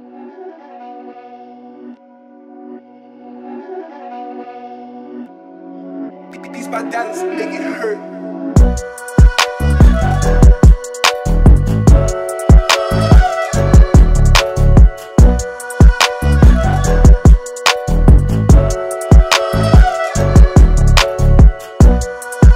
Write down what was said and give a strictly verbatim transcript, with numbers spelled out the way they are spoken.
These my dads make it hurt.